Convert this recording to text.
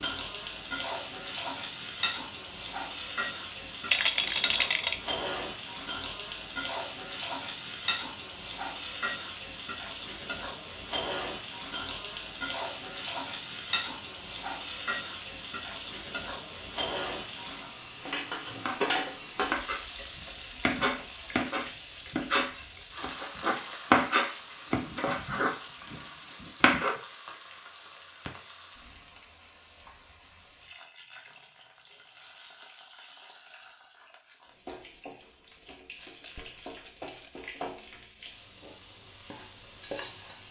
(no speech)